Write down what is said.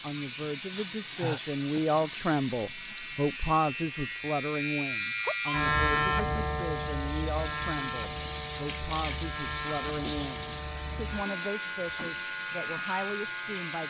On the verge of a decision, we all tremble. Hope pauses with fluttering wings. On the verge of a decision, we all tremble. Hope pauses with fluttering wings. This is one of those fishes that were highly esteemed by